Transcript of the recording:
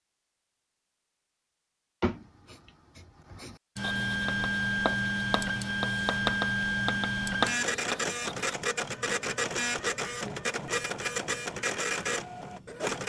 (no speech)